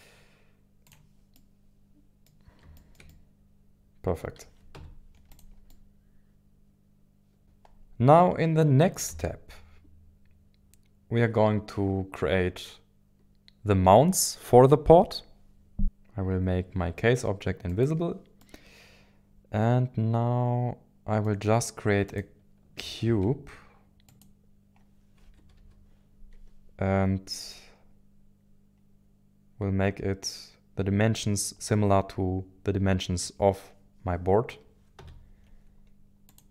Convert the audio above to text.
Perfect. Now in the next step, we are going to create the mounts for the port. I will make my case object invisible. And now I will just create a cube. And we'll make it the dimensions similar to the dimensions of my board.